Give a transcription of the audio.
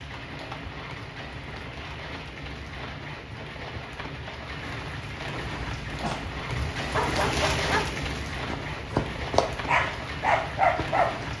(no speech)